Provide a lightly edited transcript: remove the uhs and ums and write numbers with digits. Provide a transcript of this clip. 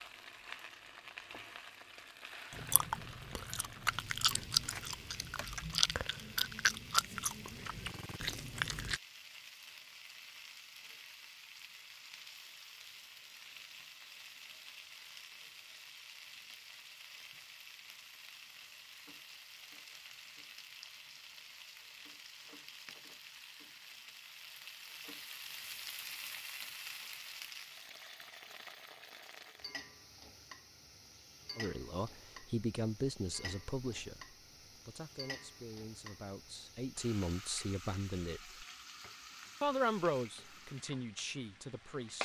In-law, he began business as a publisher, but after an experience of about 18 months, he abandoned it. Father Ambrose, continued she to the priest,